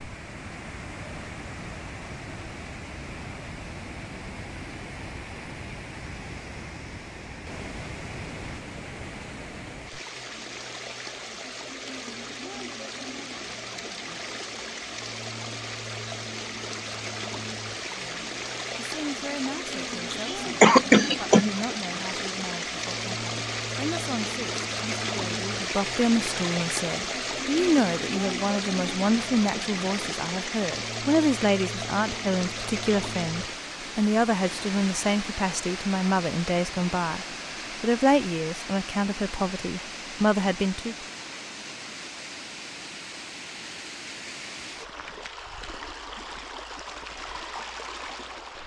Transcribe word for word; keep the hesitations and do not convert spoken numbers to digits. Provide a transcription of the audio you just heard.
Very massive themselves. I do not know how to manage the problem. When the sun sets, Mister Joe leaned abruptly on the stool and said, "Do you know that you have one of the most wonderful natural voices I have heard?" One of these ladies was Aunt Helen's particular friend, and the other had stood in the same capacity to my mother in days gone by. But of late years, on account of her poverty, mother had been too